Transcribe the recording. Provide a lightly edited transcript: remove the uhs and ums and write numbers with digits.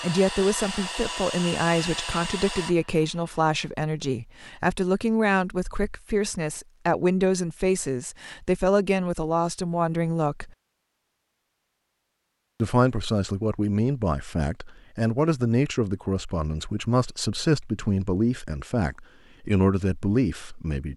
and yet there was something fitful in the eyes which contradicted the occasional flash of energy. After looking round with quick fierceness at windows and faces, they fell again with a lost and wandering look. Define precisely what we mean by fact, and what is the nature of the correspondence which must subsist between belief and fact, in order that belief may be